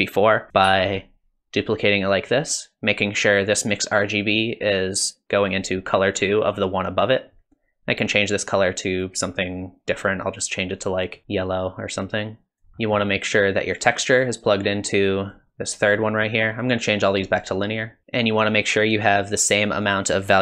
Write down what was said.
before by duplicating it like this, making sure this mix RGB is going into color 2 of the one above it. I can change this color to something different. I'll just change it to like yellow or something. You want to make sure that your texture is plugged into this third one right here. I'm going to change all these back to linear. And you want to make sure you have the same amount of value